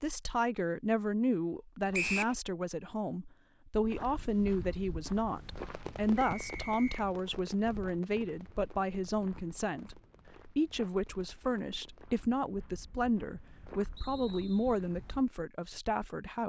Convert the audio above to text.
This Tiger never knew that his master was at home, though he often knew that he was not, and thus Tom Towers was never invaded but by his own consent, each of which was furnished, if not with the splendour, with probably more than the comfort of Stafford House.